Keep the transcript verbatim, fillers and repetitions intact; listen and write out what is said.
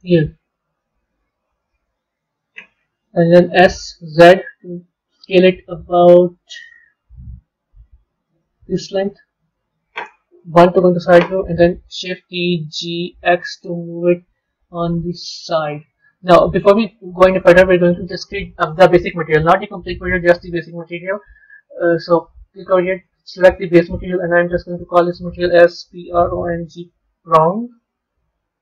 here, and then S Z to scale it about this length, one to go into side view, and then shift key G X to move it on the side. Now before we go any further, we're going to just click uh, the basic material, not the complete material, just the basic material. Uh, so click over here, select the base material, and I'm just going to call this material as P R O N G, prong.